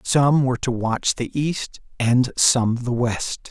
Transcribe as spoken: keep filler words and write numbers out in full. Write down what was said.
Some were to watch the east and some the west.